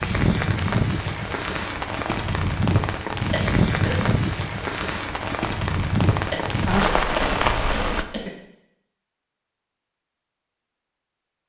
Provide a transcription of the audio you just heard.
(no speech)